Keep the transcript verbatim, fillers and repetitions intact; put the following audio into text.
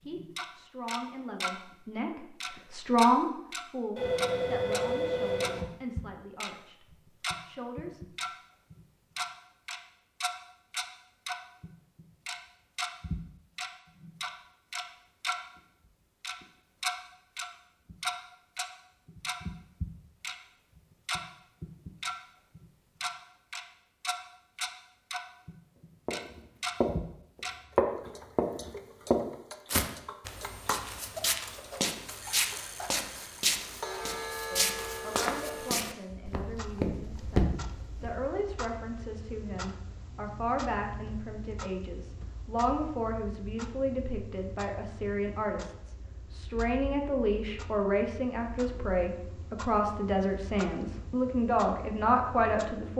Keep strong and level. Neck, strong, full, set well on the shoulders, and slightly arched. Shoulders, to him are far back in the primitive ages, long before he was beautifully depicted by Assyrian artists, straining at the leash or racing after his prey across the desert sands. Looking dog, if not quite up to the